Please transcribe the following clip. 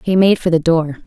He made for the door.